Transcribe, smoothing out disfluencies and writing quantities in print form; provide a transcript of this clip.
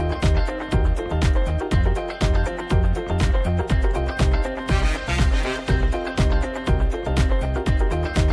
(no speech)